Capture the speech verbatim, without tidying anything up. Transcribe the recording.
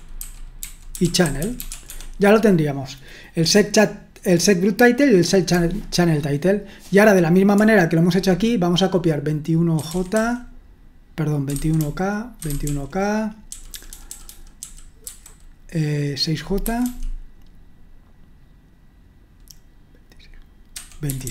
y channel. Ya lo tendríamos. El set chat, el set group title y el set channel, channel title. Y ahora, de la misma manera que lo hemos hecho aquí, vamos a copiar veintiuno J, perdón, veintiuno K, veintiuno K, eh, seis J, veintiséis.